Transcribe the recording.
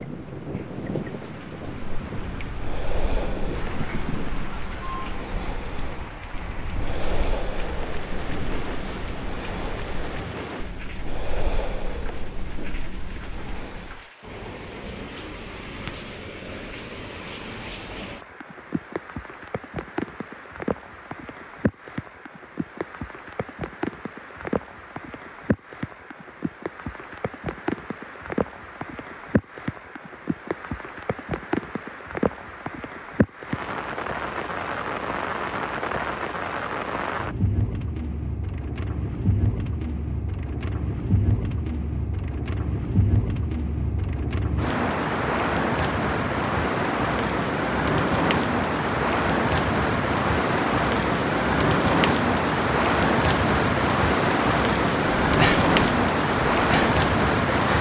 (no speech)